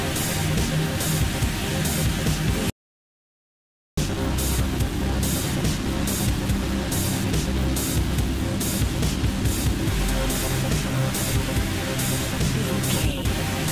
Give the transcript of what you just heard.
(no speech)